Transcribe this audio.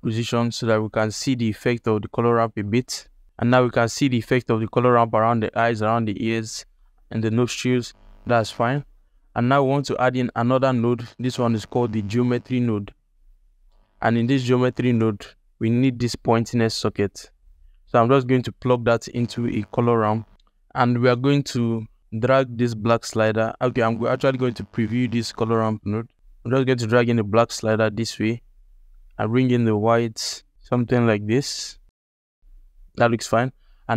position so that we can see the effect of the color ramp a bit. And now we can see the effect of the color ramp around the eyes, around the ears, and the nostrils. That's fine. And now we want to add in another node. This one is called the geometry node. And in this geometry node, we need this pointiness socket. So I'm just going to plug that into a color ramp. And we are going to drag this black slider. Okay, I'm actually going to preview this color ramp node. I'm just going to drag in the black slider this way. And bring in the white, something like this. That looks fine. And